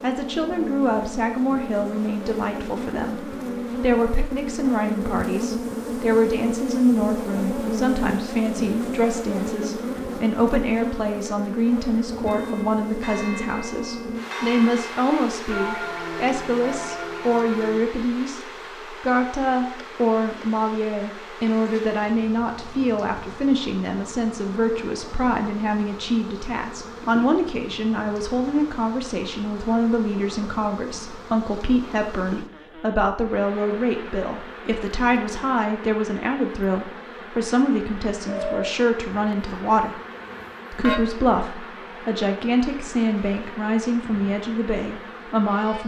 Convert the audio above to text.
As the children grew up, Sagamore Hill remained delightful for them. There were picnics and riding parties. There were dances in the North Room, sometimes fancy dress dances, and open-air plays on the green tennis court of one of the cousins' houses. They must almost be Aeschylus or Euripides, Goethe or Molière, in order that I may not feel after finishing them a sense of virtuous pride in having achieved a task. On one occasion I was holding a conversation with one of the leaders in Congress, Uncle Pete Hepburn, about the railroad rate bill. If the tide was high, there was an added thrill, for some of the contestants were sure to run into the water. Cooper's Bluff, a gigantic sandbank rising from the edge of the bay, a mile from